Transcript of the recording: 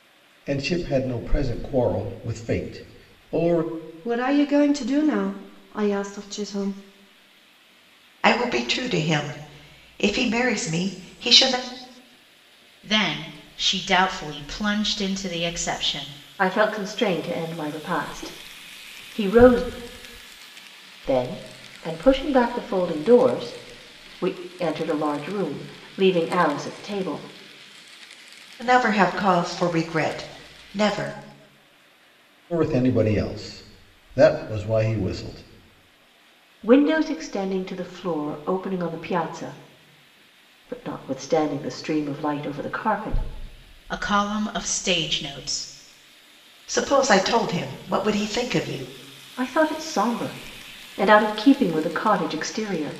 And Chip had no present quarrel with fate, or... What are you going to do now? I asked of Chisholm. I will be true to him. If he marries me, he shall... Then she doubtfully plunged into the exception. I felt constrained to end my repast. He rose then, and pushing back the folding doors, we entered a large room, leaving Alice at the table. Never have cause for regret. Never. Or with anybody else. That was why he whistled. Windows extending to the floor opening on the piazza, but notwithstanding the stream of light over the carpet. A column of stage notes. Suppose I told him, what would he think of you? I thought it somber, and out of keeping with the cottage exterior.